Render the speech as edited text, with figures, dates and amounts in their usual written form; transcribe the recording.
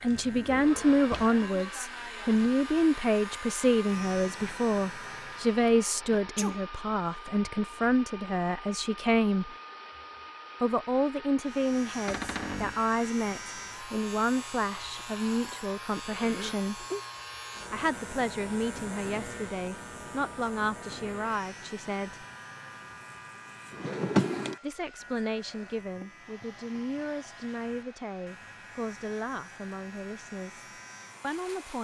and she began to move onwards, her Nubian page preceding her as before. Gervaise stood in her path and confronted her as she came. Over all the intervening heads, their eyes met in one flash of mutual comprehension. "I had the pleasure of meeting her yesterday, not long after she arrived," she said. This explanation, given with the demurest naivete, caused a laugh among her listeners. When on the point